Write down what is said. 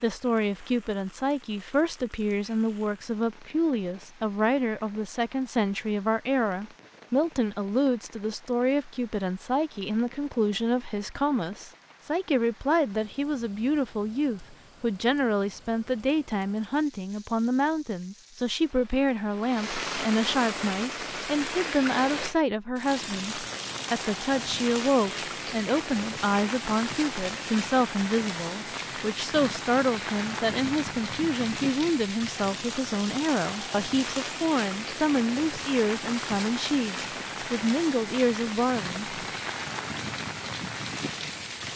The story of Cupid and Psyche first appears in the works of Apuleius, a writer of the 2nd century of our era. Milton alludes to the story of Cupid and Psyche in the conclusion of his Comus. Psyche replied that he was a beautiful youth, who generally spent the daytime in hunting upon the mountains. So she prepared her lamp and a sharp knife, and hid them out of sight of her husband. At the touch she awoke, and opened his eyes upon Cupid, himself invisible, which so startled him that in his confusion he wounded himself with his own arrow. A heaps of corn, some in loose ears and some in sheaves, with mingled ears of barley.